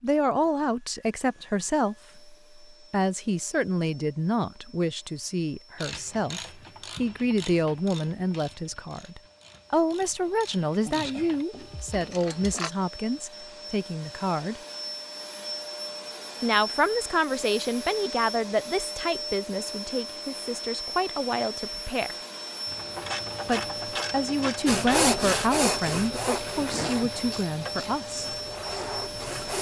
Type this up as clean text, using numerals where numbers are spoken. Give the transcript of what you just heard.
They are all out except herself." As he certainly did not wish to see herself, he greeted the old woman and left his card. "Oh, Mr. Reginald, is that you?" said old Mrs. Hopkins, taking the card. Now, from this conversation, Benny gathered that this type business would take his sisters quite a while to prepare. "But as you were too grand for our friend, of course you were too grand for us."